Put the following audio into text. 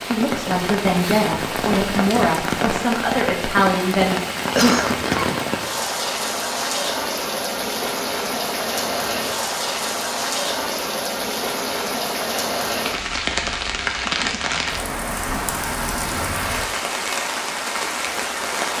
He looks like a Vendetta, or a Camorra, or some other Italian